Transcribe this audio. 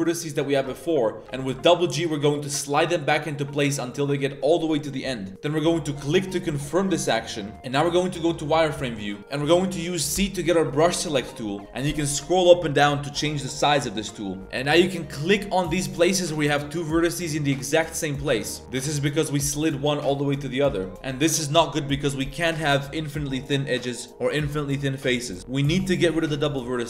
vertices that we had before, and with double G we're going to slide them back into place until they get all the way to the end. Then we're going to click to confirm this action, and now we're going to go to wireframe view, and we're going to use C to get our brush select tool, and you can scroll up and down to change the size of this tool. And now you can click on these places where we have two vertices in the exact same place. This is because we slid one all the way to the other, and this is not good because we can't have infinitely thin edges or infinitely thin faces. We need to get rid of the double vertices.